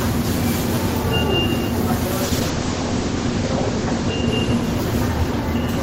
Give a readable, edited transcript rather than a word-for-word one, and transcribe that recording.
(no speech)